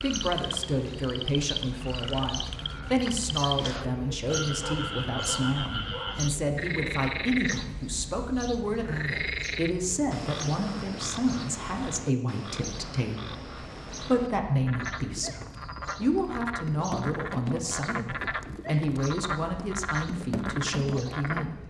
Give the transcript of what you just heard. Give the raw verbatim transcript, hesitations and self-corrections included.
Big Brother stood very patiently for a while. Then he snarled at them and showed his teeth without smiling, and said he would fight anyone who spoke another word about it. It is said that one of their sons has a white-tipped tail. But that may not be so. You will have to gnaw a little on this side of it. And he raised one of his hind feet to show where he lay.